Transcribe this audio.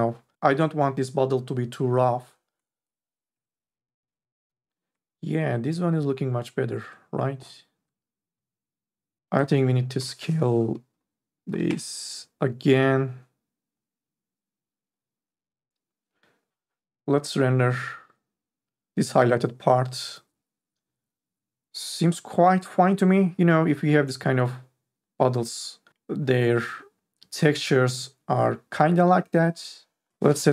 I don't want this bottle to be too rough. Yeah, this one is looking much better, right? I think we need to scale this again. Let's render this highlighted part. Seems quite fine to me. You know, if we have this kind of bottles, their textures are kind of like that. Let's set